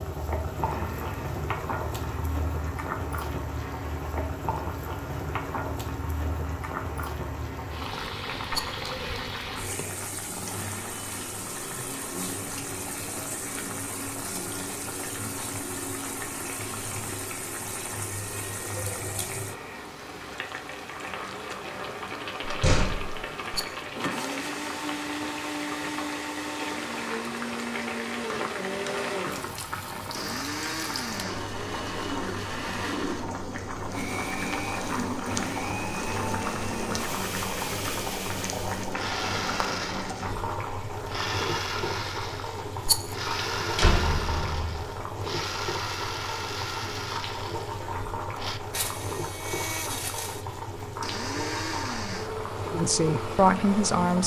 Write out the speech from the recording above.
See, rocking his arms